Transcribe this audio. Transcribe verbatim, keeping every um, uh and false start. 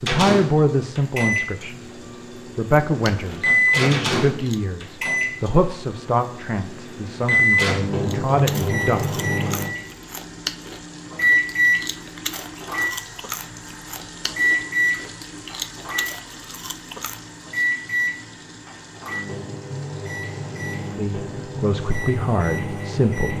The tire bore this simple inscription: Rebecca Winters, aged fifty years. The hoofs of stock trance, the sunken grave, trod it into dust. Grows quickly hard, simple,